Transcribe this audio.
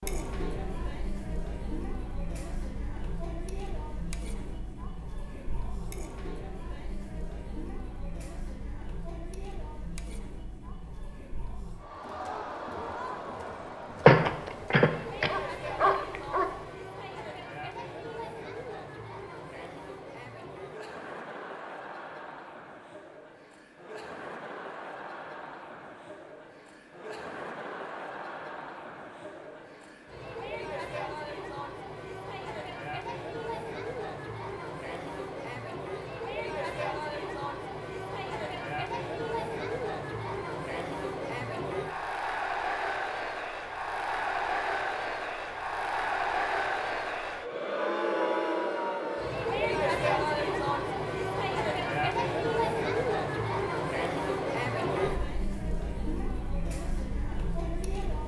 (no speech)